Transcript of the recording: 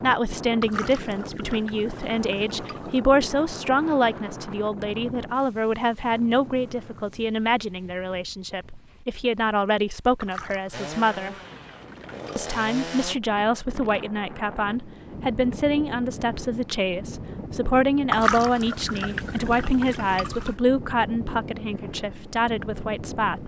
Notwithstanding the difference between youth and age, he bore so strong a likeness to the old lady that Oliver would have had no great difficulty in imagining their relationship, if he had not already spoken of her as his mother. This time Mr. Giles, with the white nightcap on, had been sitting on the steps of the chaise, supporting an elbow on each knee, and wiping his eyes with a blue cotton pocket handkerchief dotted with white spots.